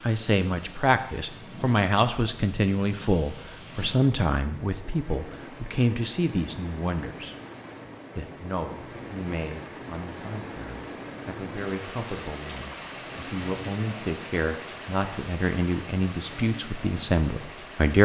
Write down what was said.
I say much practice, for my house was continually full for some time with people who came to see these new wonders. Yet no, you may, on the contrary, have a very comfortable one, if you will only take care not to enter into any disputes with the assembly. My dear